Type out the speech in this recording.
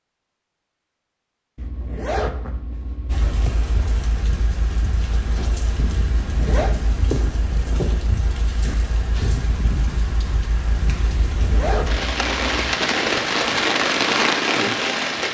(no speech)